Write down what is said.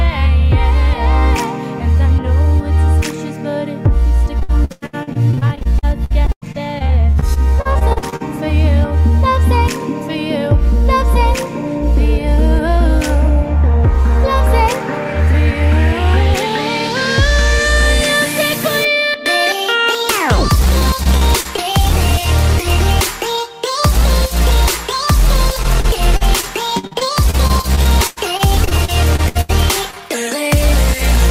(no speech)